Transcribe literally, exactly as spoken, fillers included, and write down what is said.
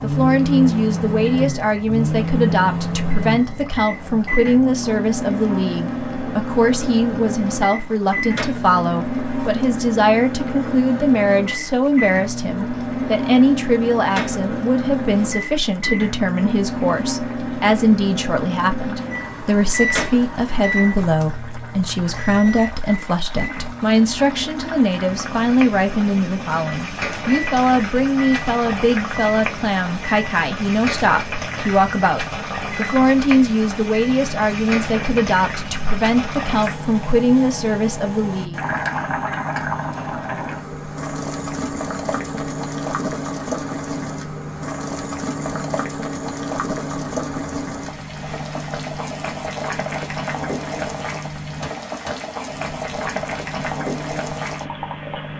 The Florentines used the weightiest arguments they could adopt to prevent the Count from quitting the service of the League, a course he was himself reluctant to follow, but his desire to conclude the marriage so embarrassed him that any trivial accident would have been sufficient to determine his course, as indeed shortly happened. There were six feet of headroom below, and she was crown-decked and flush-decked. My instruction to the natives finally ripened into the following. "You fella, bring me fella big fella clam, kai kai, he no stop, he walk about." The Florentines used the weightiest arguments they could adopt to prevent the Count from quitting the service of the League.